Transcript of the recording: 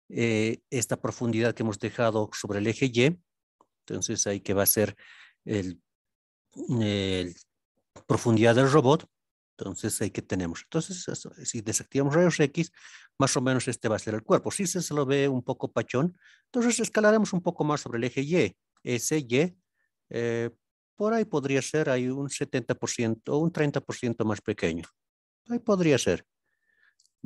esta profundidad que hemos dejado sobre el eje Y. Entonces ahí que va a ser el profundidad del robot. Entonces ahí que tenemos. Entonces si desactivamos rayos X, más o menos este va a ser el cuerpo. Si se lo ve un poco pachón, entonces escalaremos un poco más sobre el eje Y. Ese Y, por ahí podría ser ahí un 70% o un 30% más pequeño. Ahí podría ser.